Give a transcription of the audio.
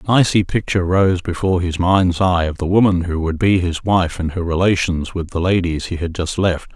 Icy picture rose before his mind's eye of the woman who would be his wife and her relations with the ladies he had just left.